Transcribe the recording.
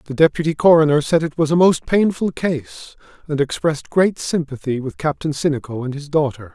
The deputy coroner said it was a most painful case, and expressed great sympathy with Captain Sinico and his daughter.